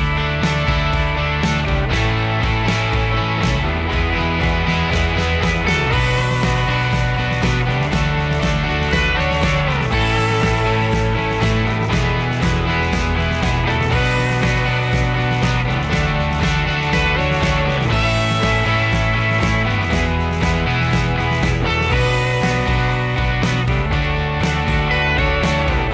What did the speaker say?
(no speech)